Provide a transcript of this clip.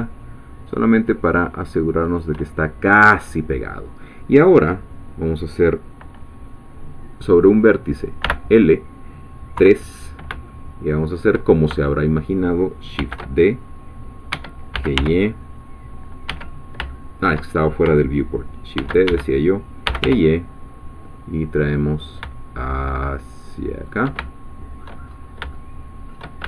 solamente para asegurarnos de que está casi pegado. Y ahora vamos a hacer sobre un vértice L 3 y vamos a hacer como se habrá imaginado, Shift D, Y. Es que estaba fuera del viewport. Shift D decía yo, Y, y traemos hacia acá.